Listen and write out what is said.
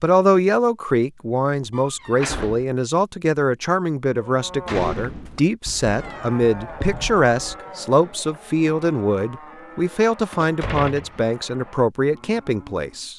But although Yellow Creek winds most gracefully and is altogether a charming bit of rustic water, deep set amid picturesque slopes of field and wood, we fail to find upon its banks an appropriate camping place.